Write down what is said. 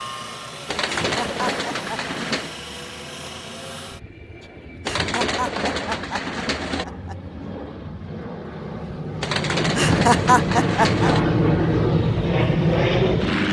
(no speech)